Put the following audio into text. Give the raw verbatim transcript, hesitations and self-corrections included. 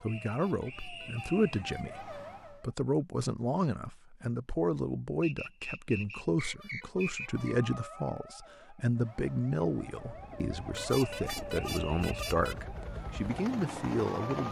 So he got a rope and threw it to Jimmy, but the rope wasn't long enough, and the poor little boy duck kept getting closer and closer to the edge of the falls, and the big mill wheel. These were so thick that it was almost dark. She began to feel a little bit